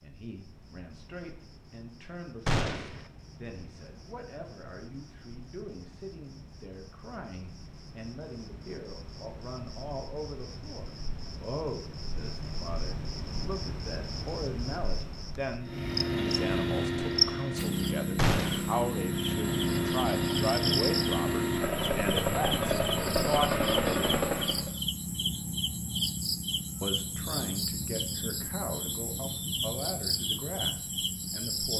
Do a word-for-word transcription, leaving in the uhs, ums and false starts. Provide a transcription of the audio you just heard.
And he ran straight and turned aside. Then he said, "Whatever are you three doing, sitting there crying and letting the beer run all over the floor?" "Oh," says the father, "look at that horrid mallet." Then these animals took counsel together how they should try to drive away the robbers, and at last they thought was trying to get her cow to go up a ladder to the grass, and the poor